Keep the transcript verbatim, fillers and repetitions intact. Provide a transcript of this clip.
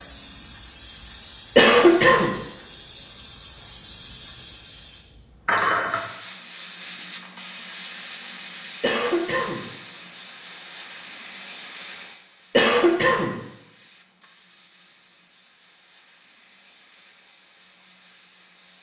(no speech)